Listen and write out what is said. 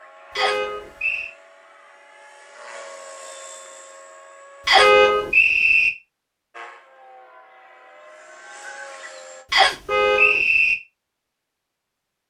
(no speech)